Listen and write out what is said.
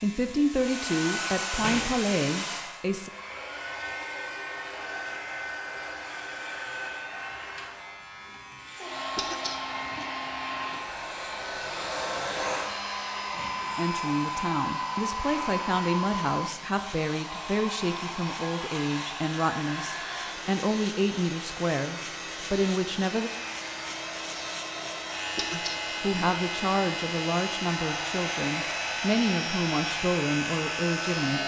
In 1532, at Plainpalais, entering the town. In this place I found a mud house, half buried, very shaky from old age and rottenness, and only 8 meters square, but in which who have the charge of a large number of children, many of whom are stolen or illegitimate.